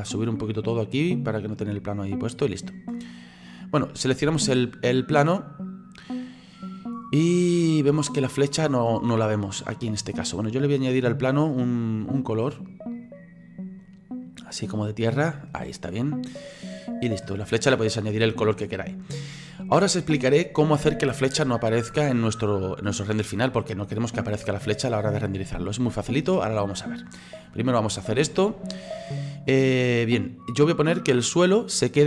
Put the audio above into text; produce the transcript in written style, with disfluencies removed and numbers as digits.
subir un poquito todo aquí para que no tenga el plano ahí puesto y listo. Bueno, seleccionamos el plano y vemos que la flecha no la vemos aquí en este caso. Bueno, yo le voy a añadir al plano un color así como de tierra, ahí está bien. Y listo, la flecha le podéis añadir el color que queráis. Ahora os explicaré cómo hacer que la flecha no aparezca en nuestro render final, porque no queremos que aparezca la flecha a la hora de renderizarlo. Es muy facilito, ahora lo vamos a ver. Primero vamos a hacer esto. Bien, yo voy a poner que el suelo se quede